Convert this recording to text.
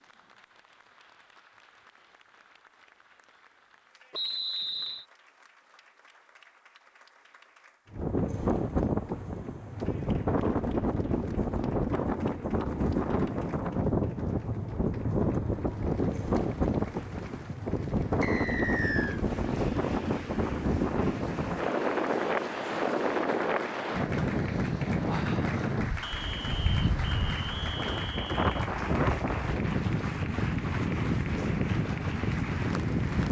(no speech)